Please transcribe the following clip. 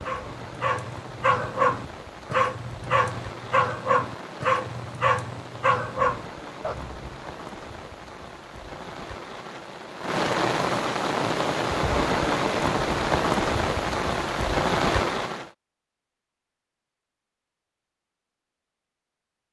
(no speech)